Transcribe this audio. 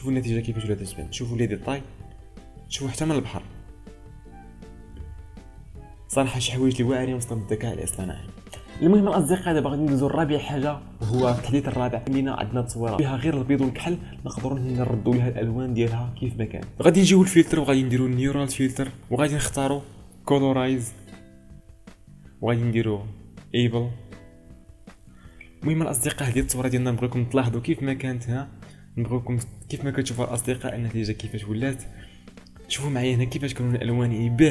شوفوا النتيجه كيفاش ولا تبان، شوفوا لي ديطاي، شوفوا حتى من البحر صراحه شي حوايج اللي واعرين وسط الذكاء الاصطناعي. المهم الاصدقاء دابا غادي ندوزو لرابع حاجه وهو التحديث الرابع. لينا عندنا تصويره فيها غير البيض والكحل نقدروا نردوا لها الالوان ديالها كيف ما كان. غادي نجيو الفلتر وغادي نديروا النيورال فلتر وغادي نختاروا كولورايز وغادي نديروا ايبل. المهم الاصدقاء هذه الصوره ديالنا نبغيكم تلاحظوا كيف ما كانت هنا، نبغيكم كيف ما كتشوفوا الاصدقاء النتيجه كيفاش ولات. شوفوا معايا هنا كيفاش كانوا الالوان